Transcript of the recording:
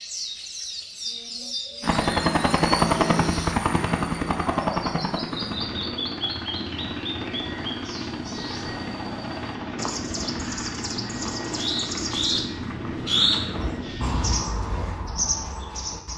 (no speech)